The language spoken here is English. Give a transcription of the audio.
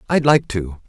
I'd like to.